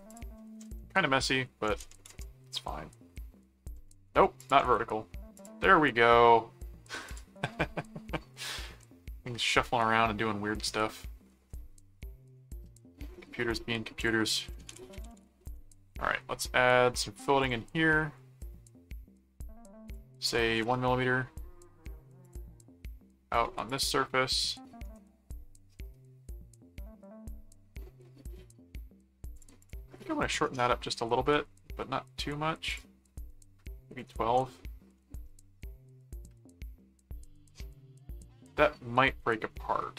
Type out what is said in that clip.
Kind of messy, but it's fine. Nope, not vertical. There we go. Things shuffling around and doing weird stuff. Computers being computers. Alright, let's add some filling in here. Say 1 millimeter. Out on this surface. I think I want to shorten that up just a little bit, but not too much. Maybe 12. That might break apart.